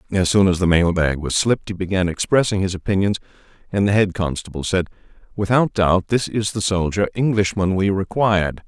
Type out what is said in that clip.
As soon as the mailbag was slipped, he began expressing his opinions, and the head constable said, "Without doubt, this is the soldier Englishman we required.